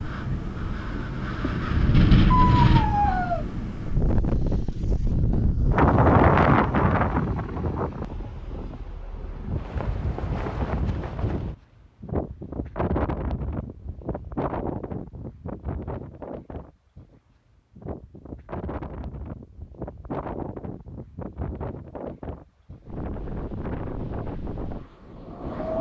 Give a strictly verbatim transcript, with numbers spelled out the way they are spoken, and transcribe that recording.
(no speech)